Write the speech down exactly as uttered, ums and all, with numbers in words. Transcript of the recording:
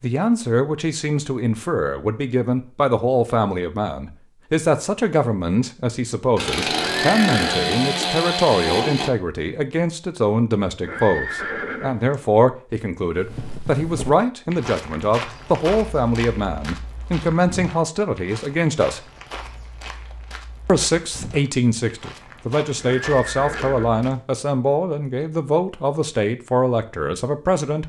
The answer which he seems to infer would be given by the whole family of man is that such a government, as he supposes, can maintain its territorial integrity against its own domestic foes, and therefore he concluded that he was right in the judgment of the whole family of man in commencing hostilities against us. November sixth, eighteen sixty, the legislature of South Carolina assembled and gave the vote of the state for electors of a president